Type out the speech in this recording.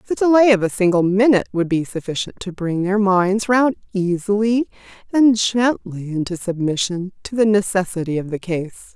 The delay of a single minute would be sufficient to bring their minds round easily and gently into submission to the necessity of the case.